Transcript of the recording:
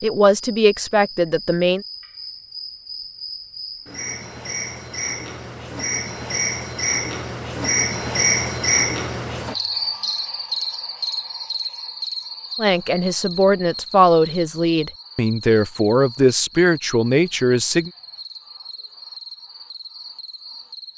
It was to be expected that the main Planck and his subordinates followed his lead. Therefore, of this spiritual nature is